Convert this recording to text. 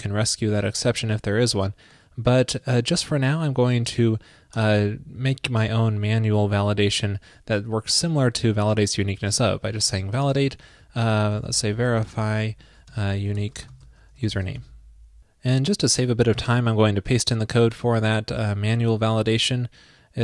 can rescue that exception if there is one. But just for now, I'm going to make my own manual validation that works similar to validates uniqueness of, by just saying validate, let's say verify unique username. And just to save a bit of time, I'm going to paste in the code for that manual validation.